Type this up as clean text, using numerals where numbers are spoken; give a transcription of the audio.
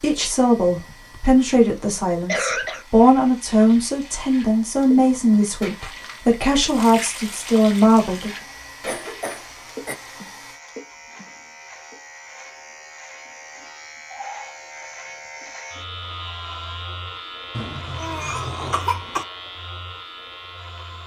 Each syllable penetrated the silence, borne on a tone so tender, so amazingly sweet, that casual hearts stood still and marveled it.